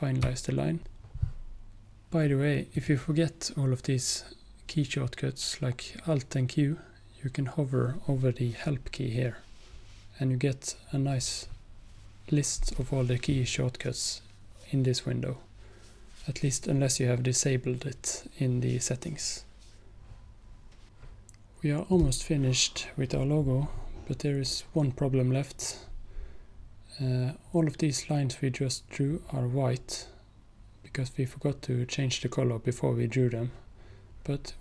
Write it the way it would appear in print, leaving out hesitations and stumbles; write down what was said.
finalize the line. By the way, if you forget all of these key shortcuts like Alt and Q, you can hover over the help key here and you get a nice list of all the key shortcuts in this window, at least unless you have disabled it in the settings. We are almost finished with our logo, but there is one problem left. All of these lines we just drew are white because we forgot to change the color before we drew them, but